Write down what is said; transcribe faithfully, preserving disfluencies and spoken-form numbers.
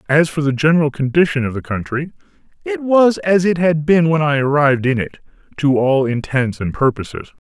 As for the general condition of the country, it was as it had been when I arrived in it, to all intents and purposes.